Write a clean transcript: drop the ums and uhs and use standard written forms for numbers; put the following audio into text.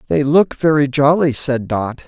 "They look very jolly," said Dot.